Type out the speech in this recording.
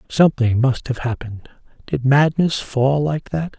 Something must have happened. Did madness fall like that?